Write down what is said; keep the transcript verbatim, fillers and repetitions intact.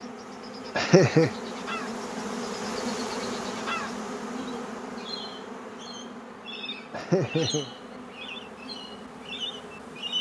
Hehehe